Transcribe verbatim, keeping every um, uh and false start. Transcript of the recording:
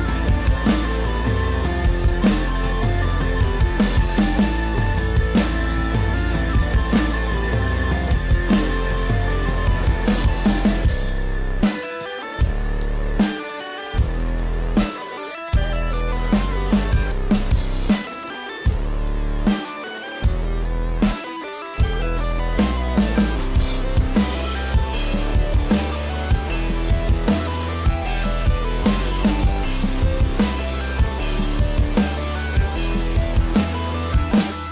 (no speech)